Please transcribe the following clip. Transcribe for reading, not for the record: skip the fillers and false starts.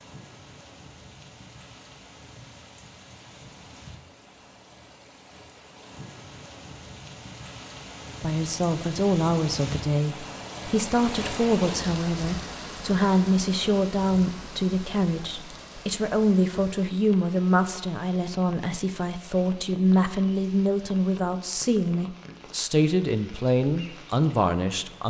By herself at all hours of the day. He started forwards, however, to hand Mrs. Shaw down to the carriage. "It were only for to humour the master I let on as if I thought you'd maffen leave Milton without seeing me." Stated in plain, unvarnished,